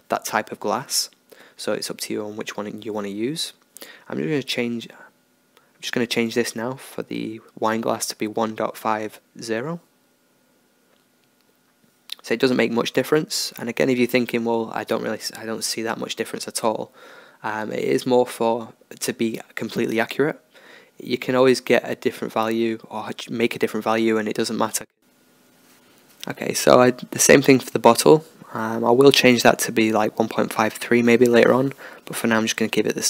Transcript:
that type of glass, so it's up to you on which one you want to use. I'm just going to change this now for the wine glass to be 1.50. So it doesn't make much difference. And again, if you're thinking, well, I don't see that much difference at all, it is more to be completely accurate. You can always get a different value or make a different value, and it doesn't matter. Okay, so the same thing for the bottle. I will change that to be like 1.53 maybe later on, but for now I'm just going to keep it the